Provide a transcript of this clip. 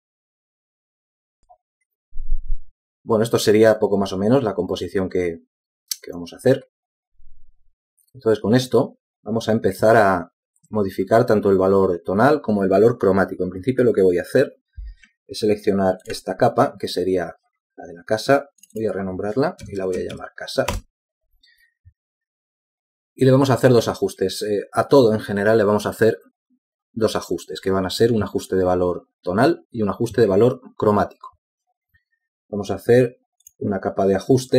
Bueno, esto sería poco más o menos la composición que vamos a hacer. Entonces con esto vamos a empezar a modificar tanto el valor tonal como el valor cromático. En principio lo que voy a hacer es seleccionar esta capa, que sería la de la casa. Voy a renombrarla y la voy a llamar casa. Y le vamos a hacer dos ajustes. A todo en general le vamos a hacer dos ajustes, que van a ser un ajuste de valor tonal y un ajuste de valor cromático. Vamos a hacer una capa de ajuste